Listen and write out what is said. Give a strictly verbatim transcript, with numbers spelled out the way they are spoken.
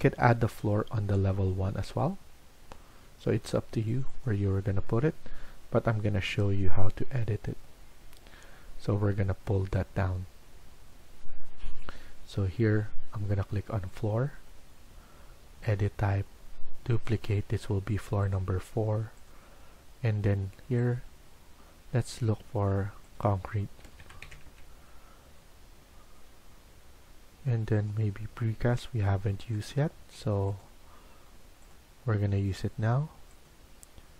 could add the floor on the level one as well. So it's up to you where you're gonna put it, but I'm gonna show you how to edit it. So we're gonna pull that down. So here I'm gonna click on floor, edit type, duplicate. This will be floor number four, and then here let's look for concrete, and then maybe precast we haven't used yet, so we're gonna use it now.